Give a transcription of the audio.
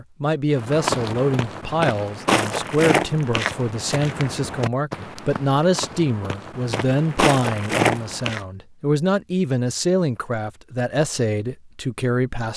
might be a vessel loading piles of square timber for the San Francisco market, but not a steamer was then plying on the Sound. There was not even a sailing craft that essayed to carry passengers.